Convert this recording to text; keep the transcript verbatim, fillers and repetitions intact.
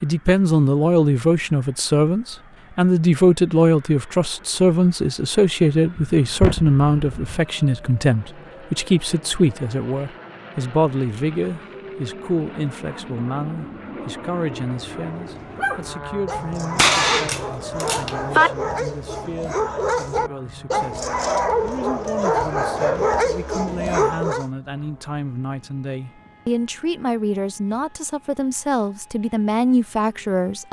It depends on the loyal devotion of its servants, and the devoted loyalty of trusted servants is associated with a certain amount of affectionate contempt, which keeps it sweet, as it were. His bodily vigour, his cool, inflexible manner, his courage and his fairness had secured for him much respect and self-admiration in the sphere of his early success. The reason Bonington was said is we couldn't lay our hands on it any time of night and day. I entreat my readers not to suffer themselves to be the manufacturers